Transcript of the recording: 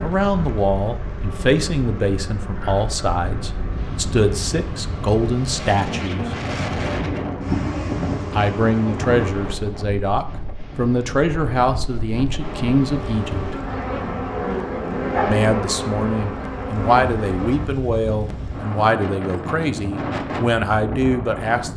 Around the wall and facing the basin from all sides stood 6 golden statues. "I bring the treasure," said Zadok, "from the treasure house of the ancient kings of Egypt." Mad this morning, and why do they weep and wail, and why do they go crazy, when I do but ask